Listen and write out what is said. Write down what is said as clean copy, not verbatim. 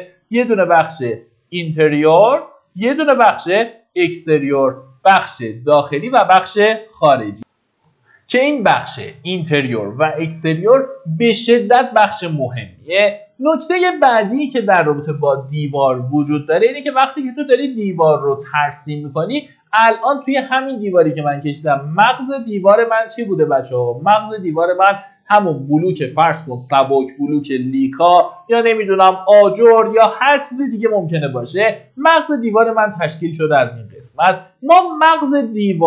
یه دونه بخش اینتریور، یه دونه بخش اکستریور، بخش داخلی و بخش خارجی که این بخش اینتریور و اکستریور به شدت بخش مهمیه. نکته بعدی که در رابطه با دیوار وجود داره اینه که وقتی که تو داری دیوار رو ترسیم میکنی، الان توی همین دیواری که من کشیدم مغز دیوار من چی بوده بچه‌ها؟ مغز دیوار من همون بلوک، فرض کن سبک بلوک لیکا یا نمیدونم آجر یا هر چیز دیگه ممکنه باشه. مغز دیوار من تشکیل شده از این قسمت. ما مغز دیوار